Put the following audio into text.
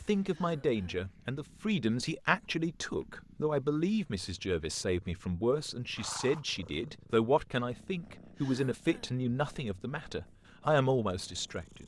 think of my danger and the freedoms he actually took, though I believe Mrs. Jervis saved me from worse, and she said she did, though what can I think, who was in a fit and knew nothing of the matter? I am almost distracted.